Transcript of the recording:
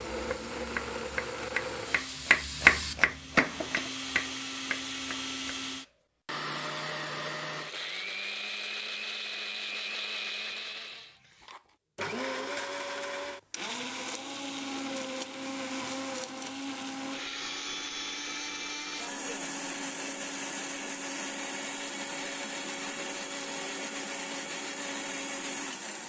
(no speech)